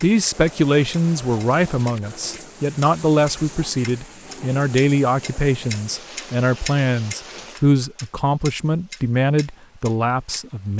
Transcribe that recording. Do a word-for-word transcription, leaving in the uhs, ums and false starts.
These speculations were rife among us, yet not the less we proceeded in our daily occupations and our plans, whose accomplishment demanded the lapse of